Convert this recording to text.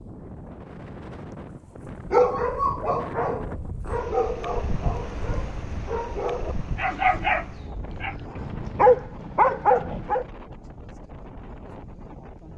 (no speech)